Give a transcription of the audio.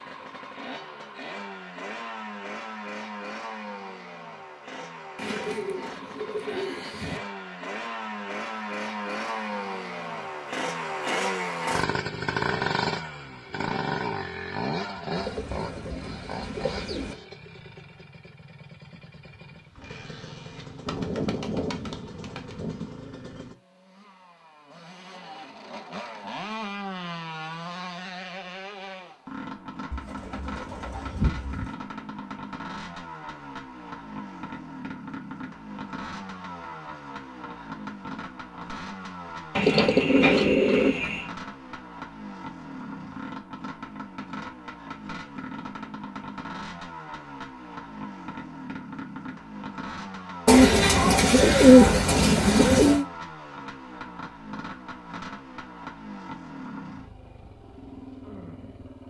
(no speech)